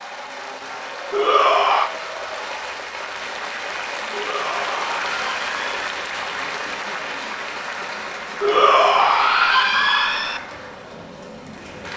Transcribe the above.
(no speech)